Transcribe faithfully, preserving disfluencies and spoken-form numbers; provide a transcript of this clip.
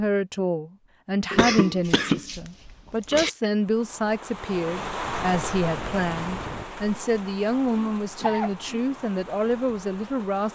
her at all and hadn't any sister. But just then Bill Sikes appeared, as he had planned, and said the young woman was telling the truth and that Oliver was a little rascal